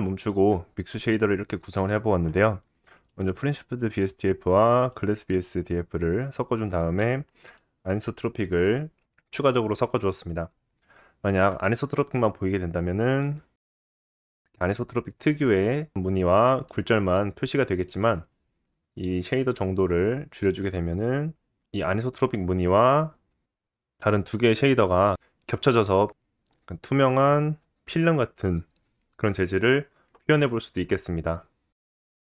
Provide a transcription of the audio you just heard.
멈추고 믹스 쉐이더를 이렇게 구성을 해보았는데요. 먼저 프린시프드 BSDF와 클래스 BSDF를 섞어준 다음에 아니소트로픽을 추가적으로 섞어주었습니다. 만약 아니소트로픽만 보이게 된다면은 아니소트로픽 특유의 무늬와 굴절만 표시가 되겠지만 이 쉐이더 정도를 줄여주게 되면은 이 아니소트로픽 무늬와 다른 두 개의 쉐이더가 겹쳐져서 투명한 필름 같은 그런 재질을 표현해 볼 수도 있겠습니다.